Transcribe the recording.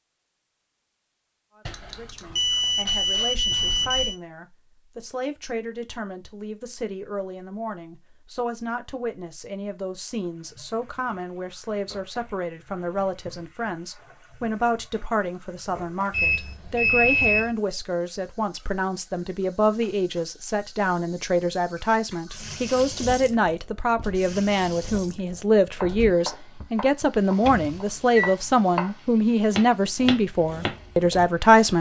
in Richmond and had relations residing there, the slave trader determined to leave the city early in the morning, so as not to witness any of those scenes so common where slaves are separated from their relatives and friends when about departing for the Southern market. Their gray hair and whiskers at once pronounced them to be above the ages set down in the trader's advertisement. He goes to bed at night the property of the man with whom he has lived for years, and gets up in the morning the slave of some one whom he has never seen before. Trader's advertisement.